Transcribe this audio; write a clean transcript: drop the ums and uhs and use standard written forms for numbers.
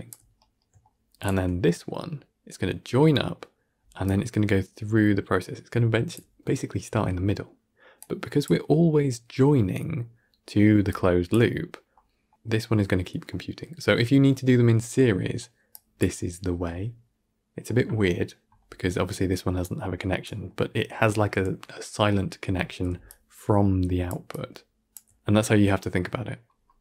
And then this one is going to join up, and then it's going to go through the process. It's going to basically start in the middle. But because we're always joining to the closed loop, this one is going to keep computing. So if you need to do them in series, this is the way. It's a bit weird because obviously this one doesn't have a connection, but it has like a silent connection from the output. And that's how you have to think about it.